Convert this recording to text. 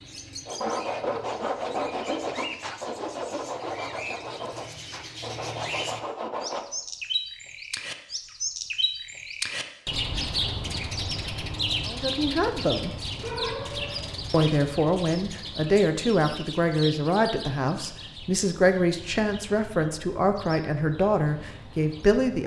He had them. Boy, therefore, when, a day or two after the Gregorys arrived at the house, Mrs. Gregory's chance reference to Arkwright and her daughter gave Billy the